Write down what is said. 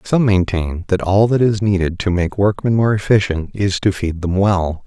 Some maintain that all that is needed to make workmen more efficient is to feed them well.